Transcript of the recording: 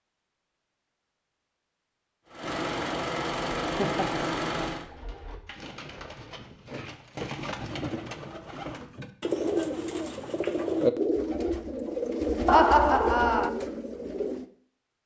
(no speech)